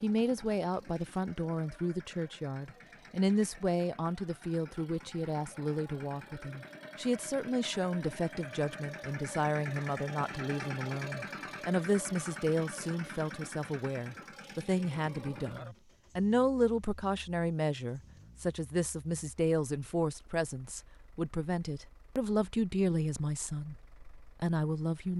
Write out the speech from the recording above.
He made his way out by the front door and through the churchyard, and in this way onto the field through which he had asked Lily to walk with him. She had certainly shown defective judgment in desiring her mother not to leave them alone, and of this Mrs. Dale soon felt herself aware. The thing had to be done, and no little precautionary measure, such as this of Mrs. Dale's enforced presence, would prevent it. I would have loved you dearly as my son, and I will love you